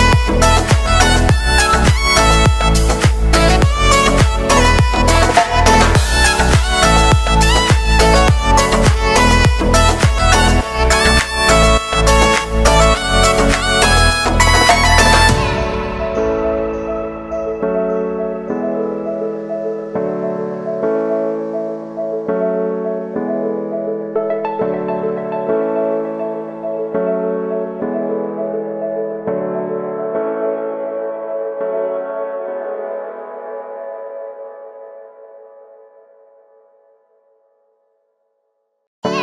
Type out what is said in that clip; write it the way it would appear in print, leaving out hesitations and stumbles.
(no speech)